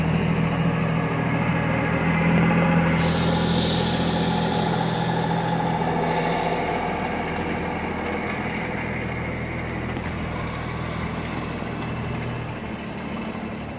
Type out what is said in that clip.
(no speech)